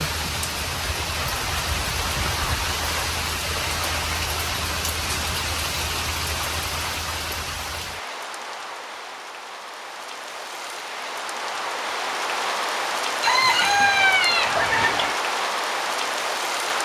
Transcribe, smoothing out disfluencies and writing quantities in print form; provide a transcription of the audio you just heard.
(no speech)